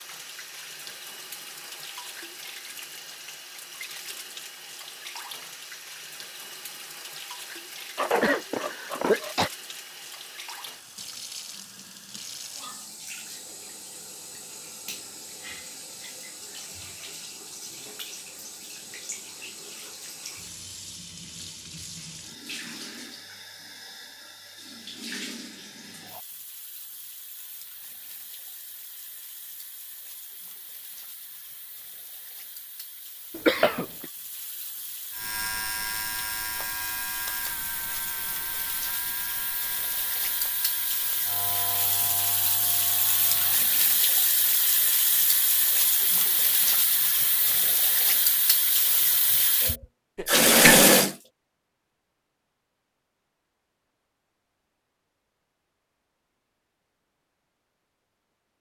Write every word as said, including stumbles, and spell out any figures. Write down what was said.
(no speech)